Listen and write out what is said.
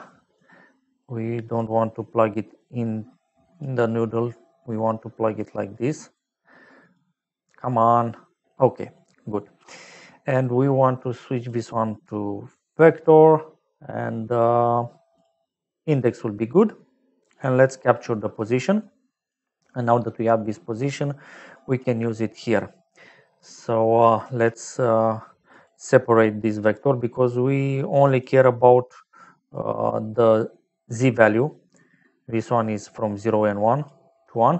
we don't want to plug it in the noodle, we want to plug it like this. Come on. Okay, good. And we want to switch this one to vector, and index will be good. And let's capture the position. And now that we have this position, we can use it here. So let's separate this vector, because we only care about the z value. This one is from 0 and 1 to 1.